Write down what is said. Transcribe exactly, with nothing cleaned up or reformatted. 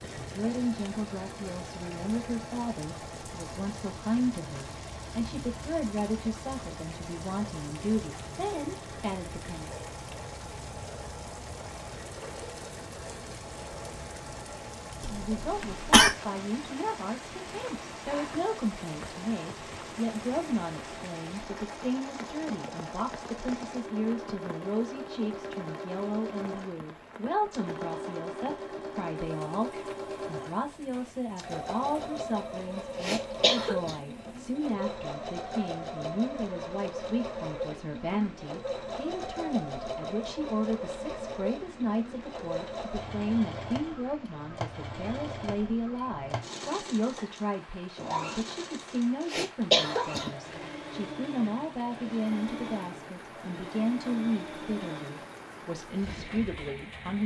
Good and gentle Graciosa remembered her father, who was once so kind to her, and she preferred rather to suffer than to be wanting in duty. Then, added the Count, the result will satisfy you to your heart's content. There was no complaint to make, yet Grognon explained that the stain was dirty and boxed the princess's ears till her rosy cheeks turned yellow and blue. Welcome, Graciosa, cried they all, and Graciosa, after all her sufferings, wept for joy. Soon after, the king, who knew that his wife's weak point was her vanity, gave a tournament at which he ordered the six bravest knights of the court to proclaim that Queen Grognon was the fairest lady alive. Graciosa tried patiently, but she could see no difference in the feathers. She threw them all back again into the basket and began to weep bitterly. Was indisputably on